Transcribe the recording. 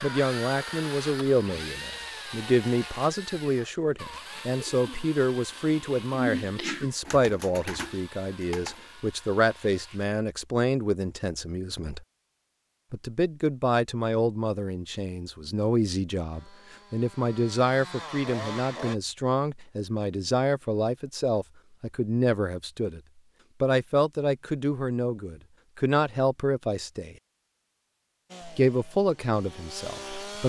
But young Lackman was a real millionaire, McGivney positively assured him, and so Peter was free to admire him in spite of all his freak ideas, which the rat-faced man explained with intense amusement. But to bid goodbye to my old mother in chains was no easy job, and if my desire for freedom had not been as strong as my desire for life itself, I could never have stood it. But I felt that I could do her no good, could not help her if I stayed. Gave a full account of himself,